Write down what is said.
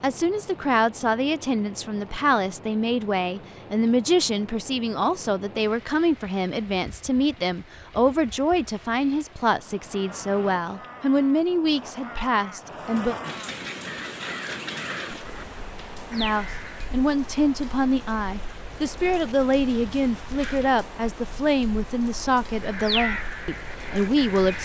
As soon as the crowd saw the attendants from the palace they made way, and the magician, perceiving also that they were coming for him, advanced to meet them, overjoyed to find his plot succeed so well. And when many weeks had passed, and mouth and one tint upon the eye, the spirit of the lady again flickered up as the flame within the socket of the lamp, and we will